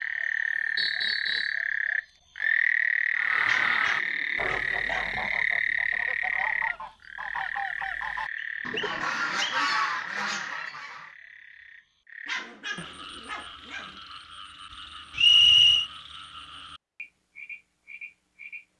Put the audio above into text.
(no speech)